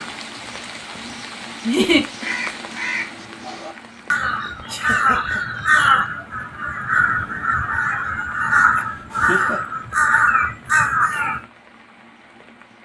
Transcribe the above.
(no speech)